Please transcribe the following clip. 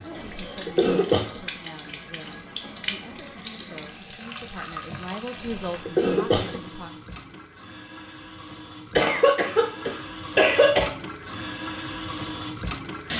Partner is liable to result in